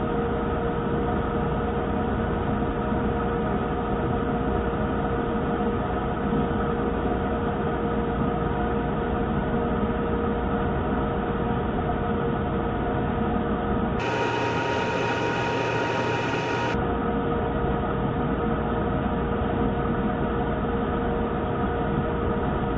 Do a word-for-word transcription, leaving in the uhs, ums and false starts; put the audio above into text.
(no speech)